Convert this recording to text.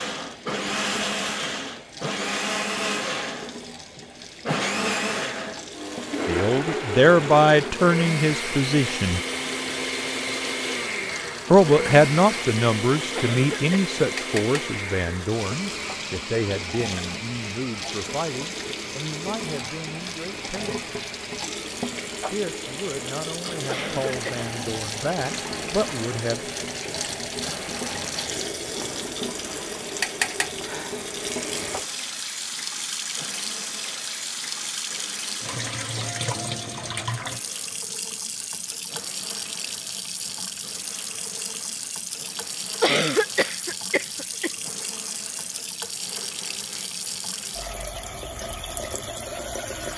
thereby turning his position. Hurlbut had not the numbers to meet any such force as Van Dorn. If they had been in any mood for fighting, and he might have been in great pain. This would not only have called Van Dorn back, but would have